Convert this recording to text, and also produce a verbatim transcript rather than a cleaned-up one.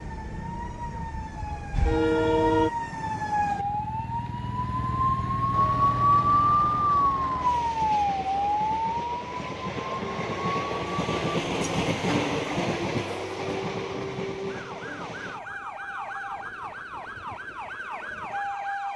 (no speech)